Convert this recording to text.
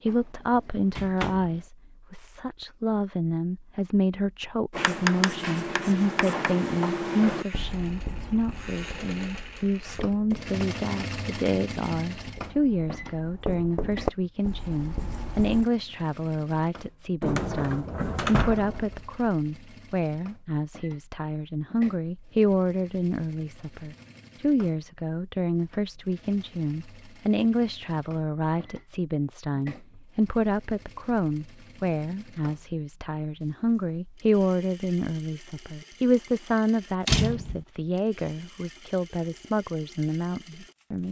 He looked up into her eyes with such love in them as made her choke with emotion, and he said faintly, "Mr. Shand, do not fear, King. We have stormed the Redact. The day is ours." 2 years ago, during the first week in June, an English traveller arrived at Siebenstein, and put up at the Krone, where, as he was tired and hungry, he ordered an early supper. 2 years ago, during the first week in June, an English traveller arrived at Siebenstein, and put up at the Krone, where, as he was tired and hungry, he ordered an early supper. He was the son of that Joseph the Jaeger who was killed by the smugglers in the mountains.